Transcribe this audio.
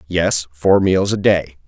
Yes, 4 meals a day.